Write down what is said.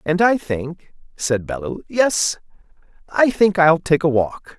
"And I think," said Bellew, "yes, I think I'll take a walk."